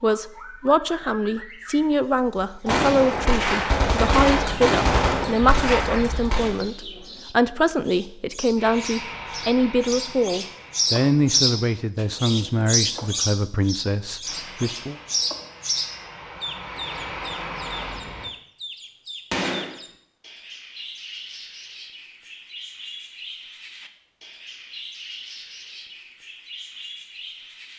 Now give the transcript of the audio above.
was Roger Hamley, Senior Wrangler and Fellow of Treaty, the highest bidder, no matter what honest employment, and presently it came down to any bidder at all. Then they celebrated their son's marriage to the clever princess with...